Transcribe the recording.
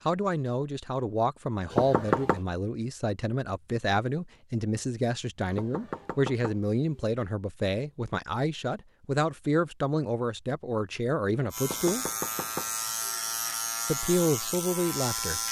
How do I know just how to walk from my hall bedroom in my little east side tenement up 5th Avenue into Mrs. Gaster's dining room, where she has a million plate on her buffet, with my eyes shut, without fear of stumbling over a step or a chair or even a footstool? The peal of silvery laughter